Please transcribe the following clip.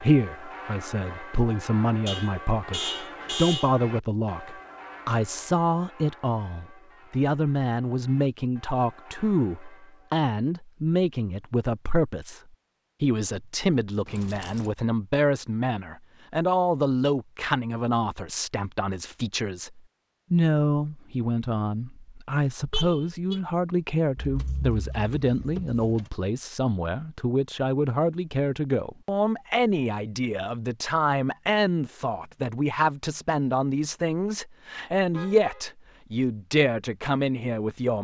"Here," I said, pulling some money out of my pocket. "Don't bother with the lock." I saw it all. The other man was making talk too, and making it with a purpose. He was a timid-looking man with an embarrassed manner, and all the low cunning of an author stamped on his features. "No," he went on, "I suppose you'd hardly care to." There was evidently an old place somewhere to which I would hardly care to go. Form any idea of the time and thought that we have to spend on these things, and yet you dare to come in here with your